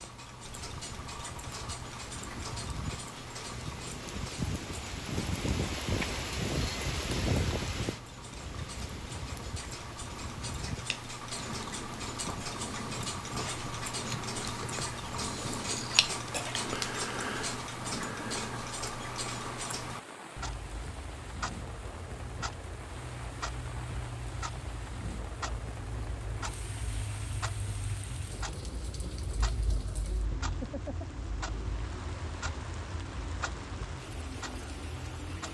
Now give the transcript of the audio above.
(no speech)